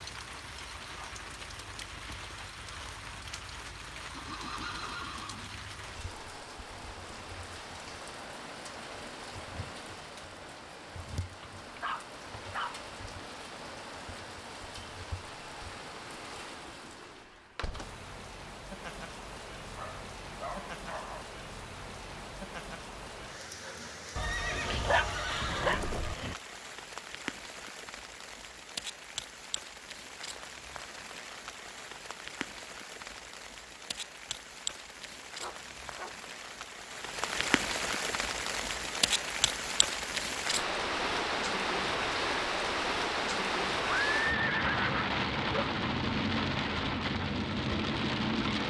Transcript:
(no speech)